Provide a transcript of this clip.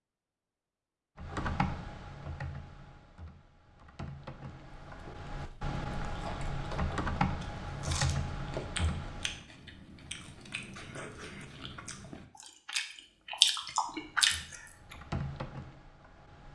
(no speech)